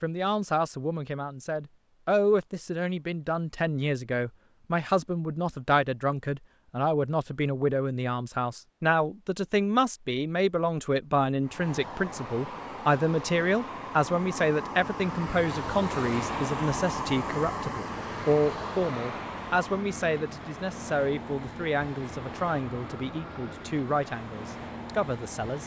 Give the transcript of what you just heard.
From the almshouse a woman came out and said, "Oh, if this had only been done 10 years ago, my husband would not have died a drunkard, and I would not have been a widow in the almshouse." Now, that a thing must be may belong to it by an intrinsic principle, either material, as when we say that everything composed of contraries is of necessity corruptible, or formal, as when we say that it is necessary for the 3 angles of a triangle to be equal to 2 right angles. Cover the cellars.